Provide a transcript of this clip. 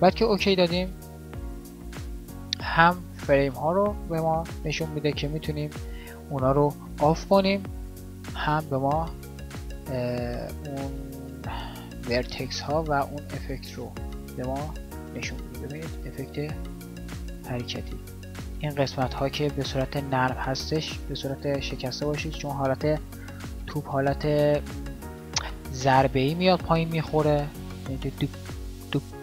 بعد که اوکی دادیم هم فریم ها رو به ما نشون میده که میتونیم اونا رو آف کنیم، هم به ما اون ورتکس ها و اون افکت رو به ما نشون میده. ببینید افکت حرکتی، این قسمت ها که به صورت نرم هستش به صورت شکسته باشید، چون حالت توپ حالت ضربه‌ای میاد پایین میخوره، دوب دوب